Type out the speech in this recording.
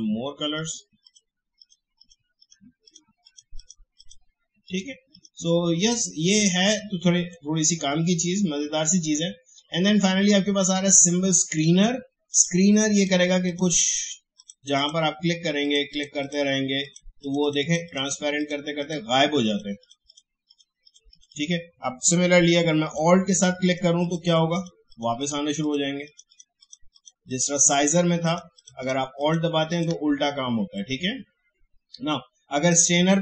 more colors. ठीक है, so yes ये है तो थोड़ी सी काम की चीज, मजेदार सी चीज है। एंड देन फाइनली आपके पास आ रहा है सिंबल स्क्रीनर। स्क्रीनर ये करेगा कि कुछ जहां पर आप क्लिक करेंगे, क्लिक करते रहेंगे तो वो देखें ट्रांसपेरेंट करते करते गायब हो जाते हैं। ठीक है, अब सिमिलरली अगर मैं ऑल्ट के साथ क्लिक करूं तो क्या होगा, वापस आने शुरू हो जाएंगे। जिस तरह साइजर में था, अगर आप ऑल्ट दबाते हैं तो उल्टा काम होता है। ठीक है ना, अगर स्ट्रेनर